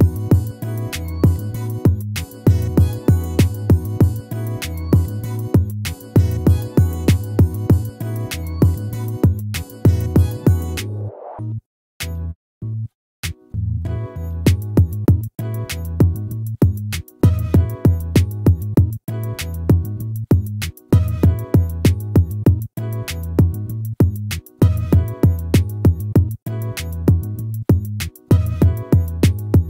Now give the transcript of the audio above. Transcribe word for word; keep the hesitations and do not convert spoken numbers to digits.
(no speech)